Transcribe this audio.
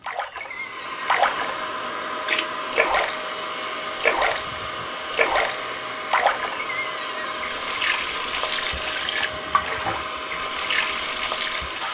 (no speech)